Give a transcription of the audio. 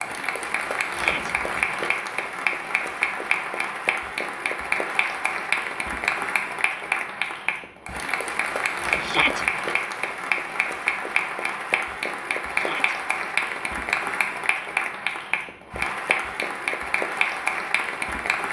(no speech)